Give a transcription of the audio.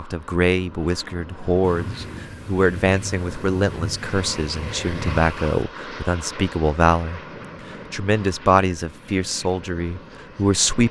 of grey, bewhiskered hordes who were advancing with relentless curses and chewing tobacco with unspeakable valor. Tremendous bodies of fierce soldiery who were sweeping